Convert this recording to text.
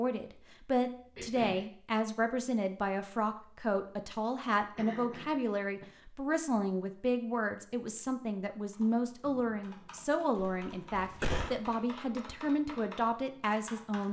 avoided. But today, as represented by a frock coat, a tall hat, and a vocabulary bristling with big words, it was something that was most alluring, so alluring, in fact, that Bobby had determined to adopt it as his own.